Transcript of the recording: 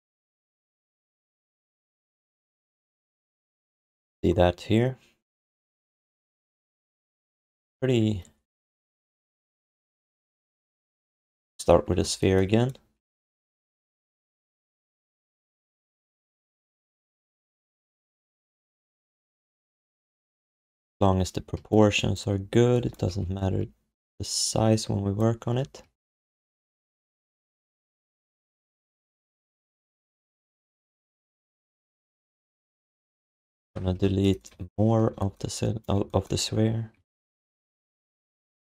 See that here? Start with a sphere again. As long as the proportions are good, it doesn't matter the size when we work on it. I'm gonna delete more of the sphere.